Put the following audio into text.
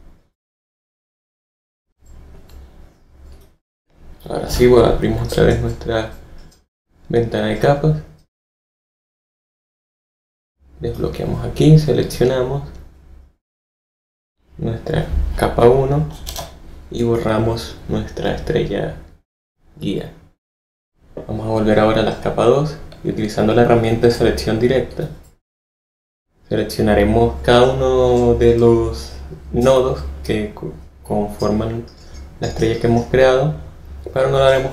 Ahora sí, bueno, abrimos otra vez nuestra ventana de capas. Desbloqueamos aquí, seleccionamos nuestra capa 1 y borramos nuestra estrella guía. Vamos a volver ahora a la capa 2 y utilizando la herramienta de selección directa seleccionaremos cada uno de los nodos que conforman la estrella que hemos creado, pero no lo haremos